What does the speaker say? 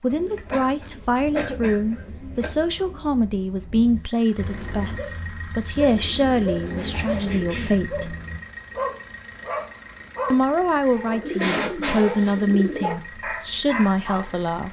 Within the bright, firelit room, the social comedy was being played at its best, but here surely was tragedy or fate. Tomorrow I will write to you to propose another meeting, should my health allow.